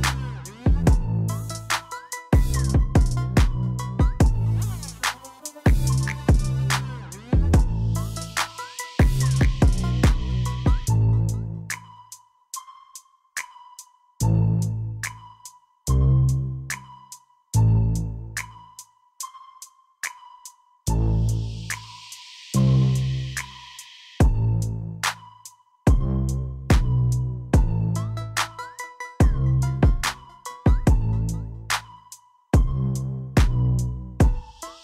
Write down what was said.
(no speech)